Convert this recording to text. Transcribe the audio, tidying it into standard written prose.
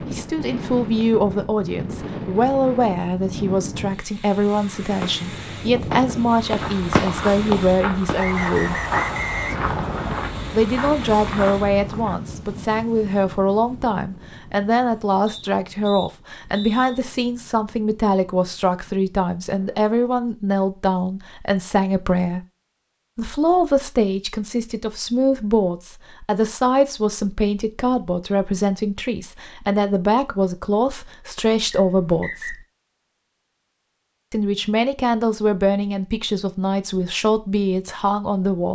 He stood in full view of the audience, well aware that he was attracting everyone's attention, yet as much at ease as though he were in his own room. They did not drag her away at once, but sang with her for a long time, and then at last dragged her off, and behind the scenes something metallic was struck 3 times, and everyone knelt down and sang a prayer. The floor of the stage consisted of smooth boards, at the sides was some painted cardboard representing trees, and at the back was a cloth stretched over boards, in which many candles were burning and pictures of knights with short beards hung on the wall.